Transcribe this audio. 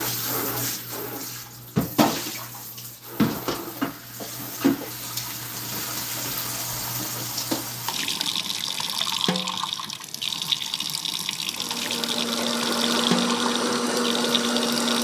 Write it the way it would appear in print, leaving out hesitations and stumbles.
(no speech)